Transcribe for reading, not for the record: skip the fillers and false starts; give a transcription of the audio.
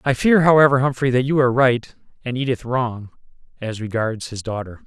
I fear, however, Humphrey, that you are right and Edith wrong as regards his daughter.